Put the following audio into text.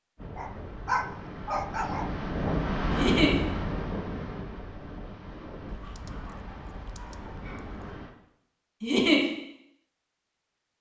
(no speech)